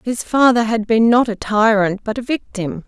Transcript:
His father had been not a tyrant but a victim.